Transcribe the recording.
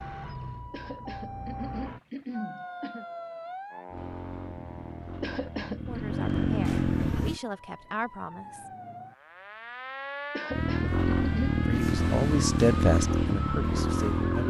Orders are prepared. We shall have kept our promise. For he was always steadfast in the purpose of saving others.